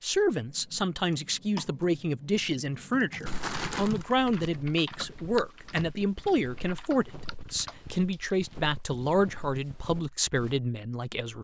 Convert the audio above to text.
Servants sometimes excuse the breaking of dishes and furniture on the ground that it makes work and that the employer can afford it. This can be traced back to large-hearted, public-spirited men like Ezra